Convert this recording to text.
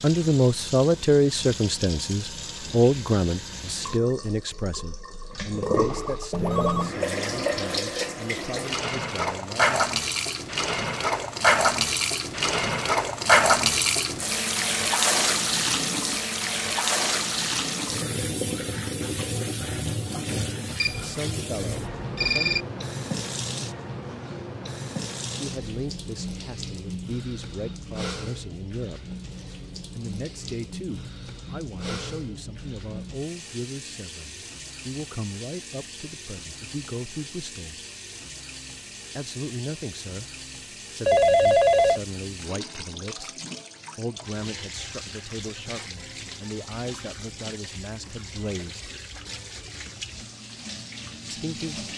Under the most solitary circumstances, old Grumman is still inexpressive, and the face that stares and the presence of his daughter. Some fellow. He had linked this casting with Beebe's Red Cross nursing in Europe. And the next day, too, I want to show you something of our old River Severn. We will come right up to the present if we go through Bristol. Absolutely nothing, sir, said the agent, suddenly white to the lips. Old Grumman had struck the table sharply, and the eyes that looked out of his mask had blazed. Distinctive